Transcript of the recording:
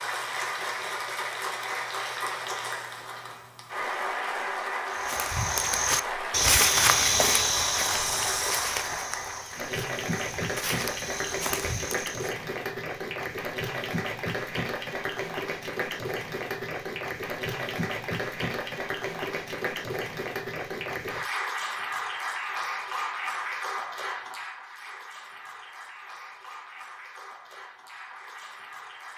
(no speech)